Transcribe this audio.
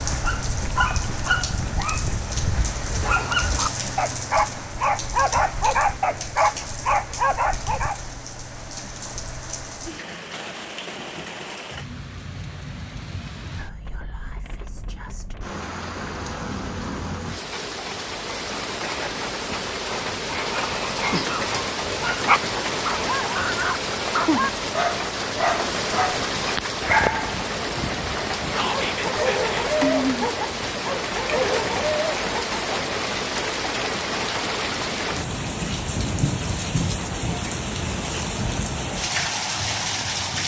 (no speech)